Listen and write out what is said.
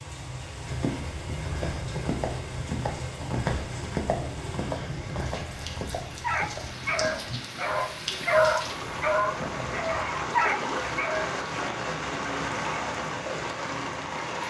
(no speech)